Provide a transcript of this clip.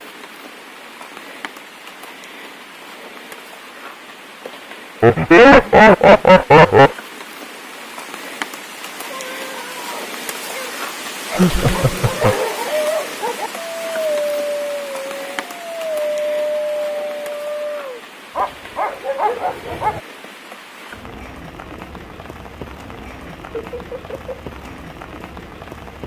(no speech)